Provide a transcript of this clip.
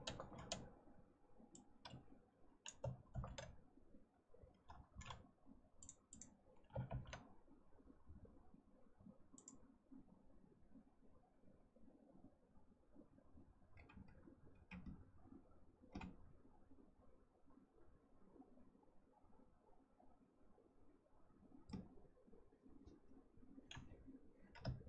(no speech)